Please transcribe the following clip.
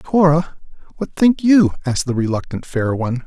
"Cora, what think you?" asked the reluctant fair one.